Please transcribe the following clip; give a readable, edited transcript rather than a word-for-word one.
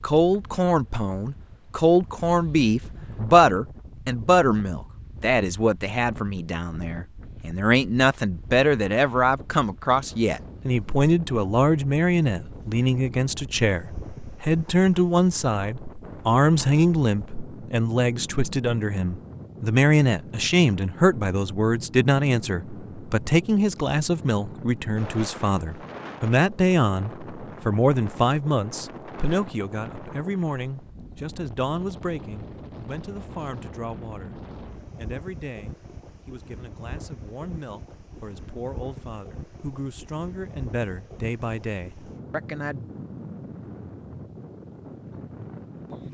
cold corn pone, cold corned beef, butter, and buttermilk. That is what they had for me down there, and there ain't nothing better that ever I've come across yet." And he pointed to a large marionette leaning against a chair, head turned to one side, arms hanging limp, and legs twisted under him. The marionette, ashamed and hurt by those words, did not answer, but taking his glass of milk, returned to his father. From that day on, for more than 5 months, Pinocchio got up every morning, just as dawn was breaking, and went to the farm to draw water. And every day he was given a glass of warm milk for his poor old father, who grew stronger and better day by day. "Reckon I'd